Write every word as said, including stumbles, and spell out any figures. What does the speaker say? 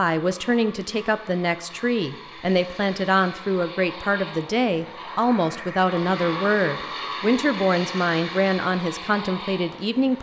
I was turning to take up the next tree, and they planted on through a great part of the day, almost without another word. Winterbourne's mind ran on his contemplated evening